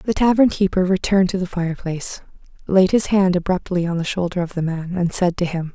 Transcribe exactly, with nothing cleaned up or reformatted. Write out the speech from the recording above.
The tavern keeper returned to the fireplace, laid his hand abruptly on the shoulder of the man, and said to him,